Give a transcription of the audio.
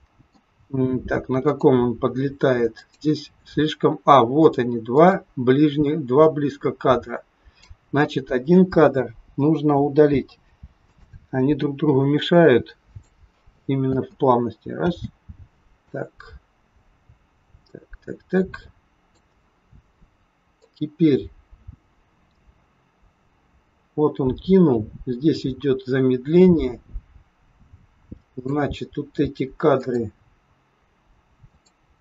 Так, на каком он подлетает? Здесь слишком... вот они, два близко кадра. Значит, один кадр нужно удалить. Они друг другу мешают именно в плавности. Раз. Так. Так. Теперь вот он кинул. Здесь идет замедление. Значит, тут эти кадры